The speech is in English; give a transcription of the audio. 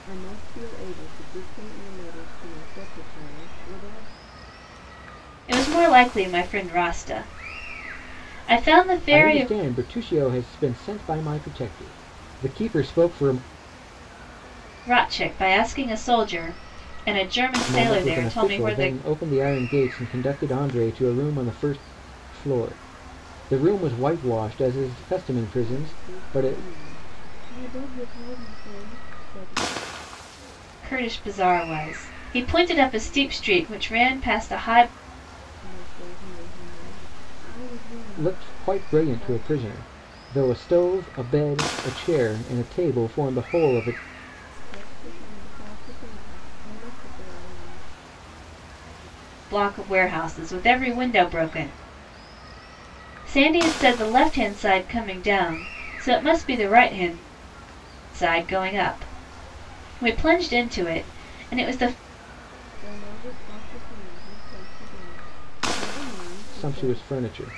I must feel able to dictate your letters to my secretary without... It was more likely my friend Rasta. I found the fairy... I understand Bertuccio has been sent by my protector. The keeper spoke for... Rotchik by asking a soldier, and a German sailor there told me where the... opened the iron gates and conducted Andre to a room on the first floor. The room was whitewashed, as is custom in prisons, but it... Kurdish Bazaar was. He pointed up a steep street which ran past a high... looked quite brilliant to a prisoner, though a stove, a bed, a chair, and a table formed the whole of it. Block of warehouses with every window broken. Sandy had said the left-hand side coming down, so it must be the right-hand side going up. We plunged into it, and it was the sumptuous furniture.